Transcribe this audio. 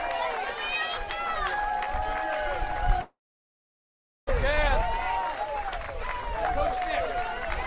(no speech)